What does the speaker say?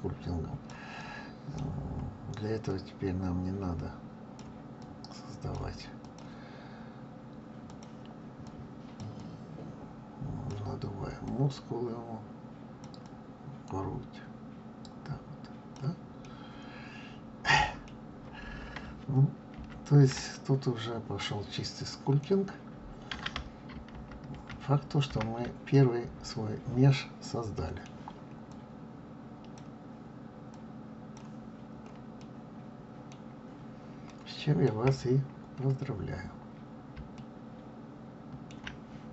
воркингом. Для этого теперь нам не надо создавать. Надуваем мускулы ему, грудь. Так вот, да? Ну, то есть тут уже пошел чистый скульптинг. Факт то, что мы первый свой меш создали. С чем я вас и поздравляю.